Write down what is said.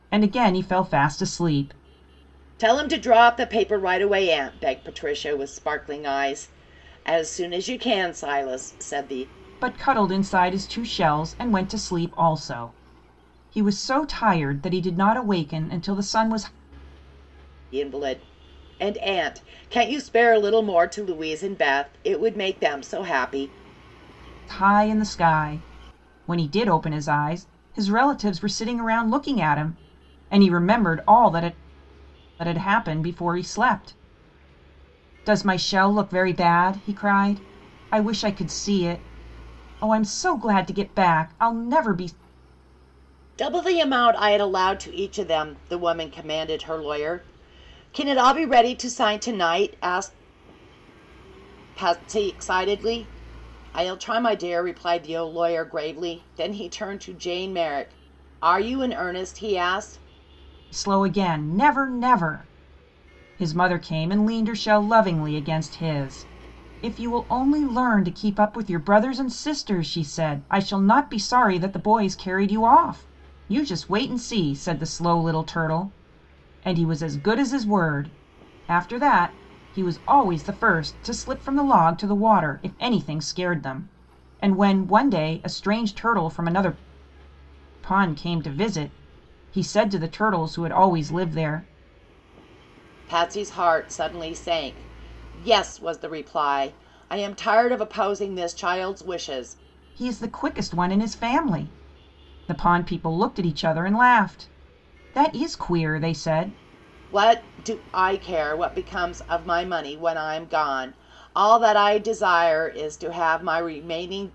and again he fell fast asleep. "Tell him to draw up the paper right away, Aunt," begged Patricia with sparkling eyes. "As soon as you can, Silas," said the but cuddled inside his 2 shells and went to sleep also. He was so tired that he did not awaken until the sun was the invalid. "And Aunt, can't you spare a little more to Louise and Beth? It would make them so happy." High in the sky. When he did open his eyes, his relatives were sitting around looking at him, and he remembered all that had happened before he slept. "Does my shell look very bad?" he cried. "I wish I could see it. Oh, I'm so glad to get back. I'll never be—" "Double the amount I had allowed to each of them," the woman commanded her lawyer. "Can it all be ready to sign tonight?" asked Patsy excitedly. "I'll try, my dear," replied the old lawyer gravely. Then he turned to Jane Merrick. "Are you in earnest?" he asked. Slow again. "Never, never." His mother came and leaned her shell lovingly against his. "If you will only learn to keep up with your brothers and sisters," she said, "I shall not be sorry that the boys carried you off." "You just wait and see," said the slow little turtle. And he was as good as his word. After that, he was always the first to slip from the log to the water if anything scared them. And when, one day, a strange turtle from another pond came to visit, he said to the turtles who had always lived there. Patsy's heart suddenly sank. "Yes," was the reply. "I am tired of opposing this child's wishes. He is the quickest one in his family." The pond people looked at each other and laughed. "That is queer," they said. "What do I care what becomes of my money when I'm gone? All that I desire is to have my remaining